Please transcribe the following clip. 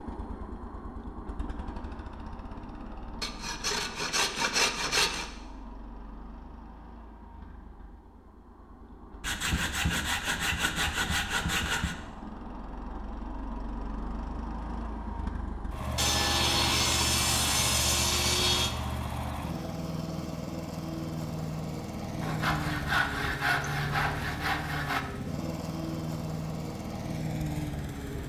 (no speech)